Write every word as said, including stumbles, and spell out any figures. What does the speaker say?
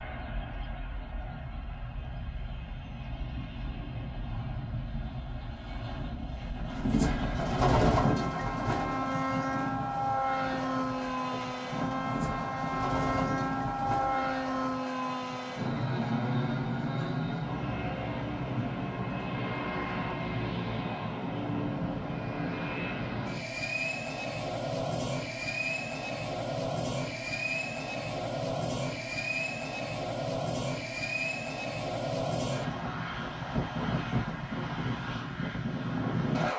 (no speech)